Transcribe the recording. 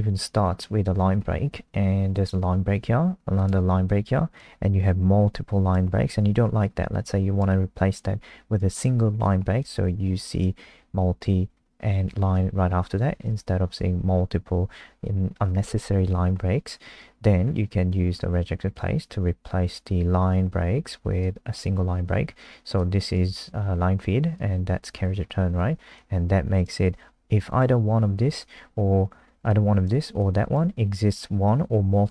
You can start with a line break, and there's a line break here, another line break here, and you have multiple line breaks, and you don't like that. Let's say you want to replace that with a single line break, so you see multi and line right after that instead of seeing multiple unnecessary line breaks. Then you can use the rejected place to replace the line breaks with a single line break. So this is line feed, and that's carriage return, right? And that makes it, if either one of this or that one exists one or more